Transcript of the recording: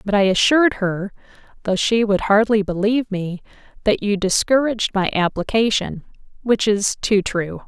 But I assured her, though she would hardly believe me, that you discouraged my application, which is too true.